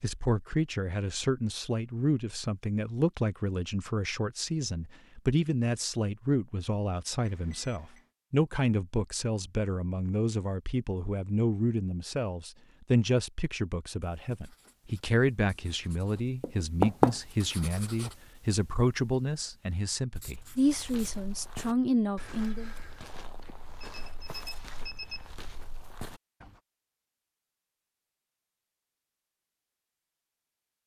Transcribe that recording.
This poor creature had a certain slight root of something that looked like religion for a short season, but even that slight root was all outside of himself. No kind of book sells better among those of our people who have no root in themselves than just picture books about heaven. He carried back his humility, his meekness, his humanity, his approachableness, and his sympathy. These reasons strong enough in the...